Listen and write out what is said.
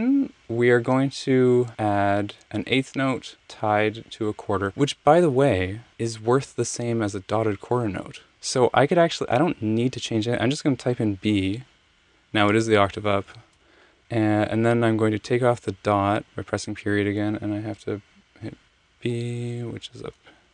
we are going to add an 8th note tied to a quarter, which, by the way, is worth the same as a dotted quarter note. So I could actually, I don't need to change it. I'm just going to type in B. Now it is the octave up. And then I'm going to take off the dot by pressing period again, and I have to hit B, which is up